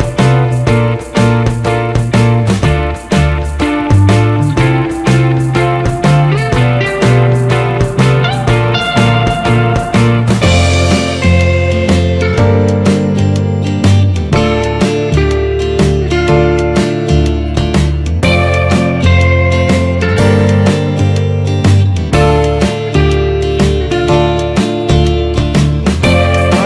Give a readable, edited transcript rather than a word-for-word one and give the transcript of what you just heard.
(no speech)